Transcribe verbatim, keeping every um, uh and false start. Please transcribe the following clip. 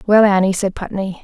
"Well, Annie," said Putney,